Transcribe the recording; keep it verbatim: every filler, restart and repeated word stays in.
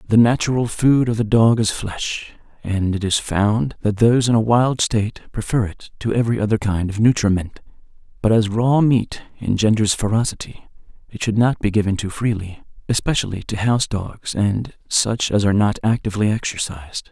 The natural food of the dog is flesh, and it is found that those in a wild state prefer it to every other kind of nutriment. But as raw meat engenders ferocity, it should not be given too freely, especially to house dogs and such as are not actively exercised.